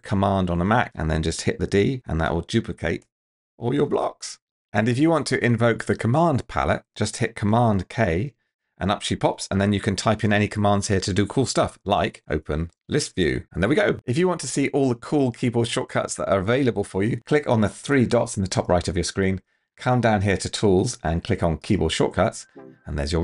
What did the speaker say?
Command on a Mac and then just hit the D, and that will duplicate all your blocks. And if you want to invoke the command palette, just hit Command K and up she pops, and then you can type in any commands here to do cool stuff like open list view. And there we go. If you want to see all the cool keyboard shortcuts that are available for you, click on the 3 dots in the top right of your screen, come down here to Tools and click on Keyboard Shortcuts, and there's your